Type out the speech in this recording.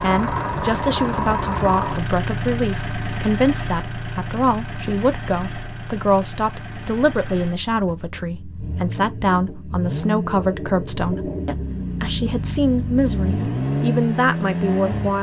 And, just as she was about to draw a breath of relief, convinced that, after all, she would go, the girl stopped deliberately in the shadow of a tree and sat down on the snow-covered curbstone. As she had seen misery, even that might be worthwhile.